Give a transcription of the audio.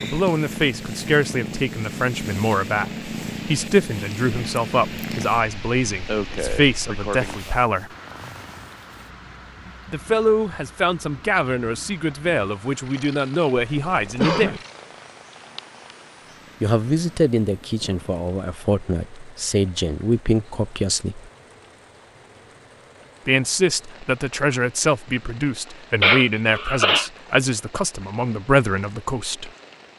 The blow in the face could scarcely have taken the Frenchman more aback. He stiffened and drew himself up, his eyes blazing, his face of a deathly pallor. The fellow has found some cavern or a secret vale of which we do not know where he hides in the day. You have visited in their kitchen for over a fortnight, said Jen, weeping copiously. They insist that the treasure itself be produced and weighed in their presence, as is the custom among the brethren of the coast.